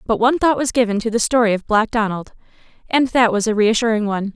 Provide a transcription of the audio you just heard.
But one thought was given to the story of Black Donald, and that was a reassuring one.